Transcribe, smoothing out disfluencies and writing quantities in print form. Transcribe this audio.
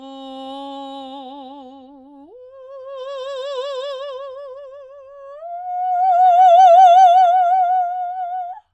(no speech)